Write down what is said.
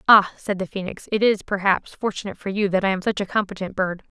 "Ah," said the Phoenix, "it is, perhaps, fortunate for you that I am such a competent bird.